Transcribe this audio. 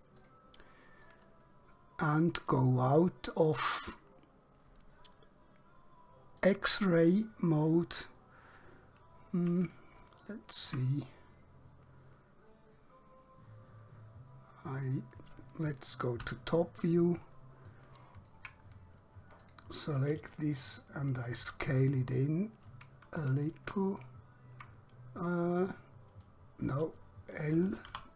and go out of X-ray mode. Let's see. Let's go to top view, select this, and I scale it in a little. No, L